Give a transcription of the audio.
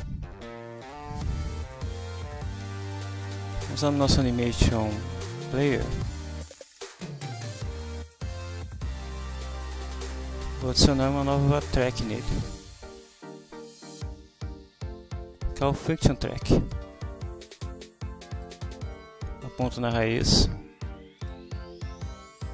Usamos nosso Animation Player. Vou adicionar uma nova track nele, que é o Friction Track. Aponto na raiz.